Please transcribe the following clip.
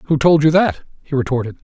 "Who told you that?" he retorted.